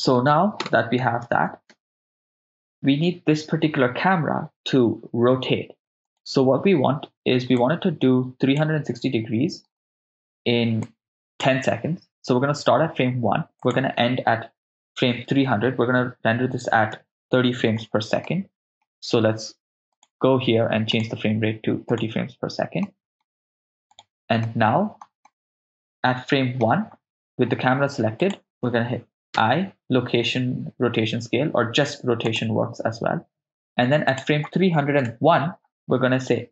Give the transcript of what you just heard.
So now that we have that, we need this particular camera to rotate. So what we want is we want it to do 360 degrees in 10 seconds. So we're going to start at frame 1. We're going to end at frame 300. We're going to render this at 30 frames per second. So let's go here and change the frame rate to 30 frames per second. And now at frame 1, with the camera selected, we're going to hit I, location rotation scale, or just rotation works as well. And then at frame 301, we're going to say